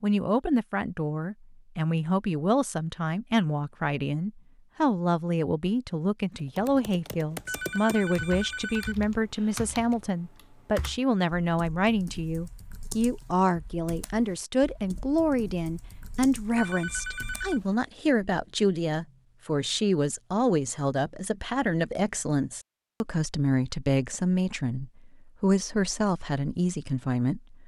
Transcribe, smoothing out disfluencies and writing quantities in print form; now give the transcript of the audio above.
When you open the front door, and we hope you will sometime, and walk right in, how lovely it will be to look into yellow hayfields. Mother would wish to be remembered to Mrs. Hamilton, but she will never know I'm writing to you. You are, Gilly, understood and gloried in and reverenced. I will not hear about Julia, for she was always held up as a pattern of excellence. So customary to beg some matron, who has herself had an easy confinement,